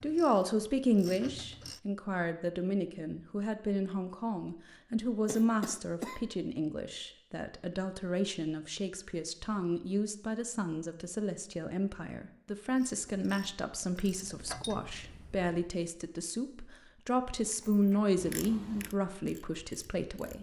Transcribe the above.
"Do you also speak English?" inquired the Dominican, who had been in Hong Kong and who was a master of Pidgin English, that adulteration of Shakespeare's tongue used by the sons of the Celestial Empire. The Franciscan mashed up some pieces of squash, barely tasted the soup, dropped his spoon noisily, and roughly pushed his plate away.